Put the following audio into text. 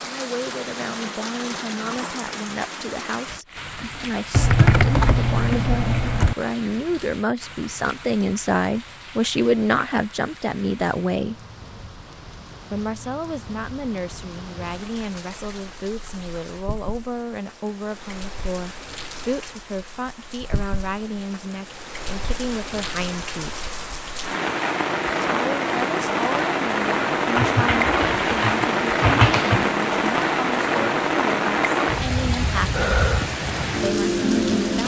I waited around the barn until Mama Cat went up to the house, and then I slipped into the barn again, for I knew there must be something inside, or she would not have jumped at me that way. When Marcella was not in the nursery, Raggedy Ann wrestled with Boots and they would roll over and over upon the floor, Boots with her front feet around Raggedy Ann's neck and kicking with her hind feet. "Oh, let us all remember and try not to get into big fights when there is no cause for either of us, and remain happy," they must sing again without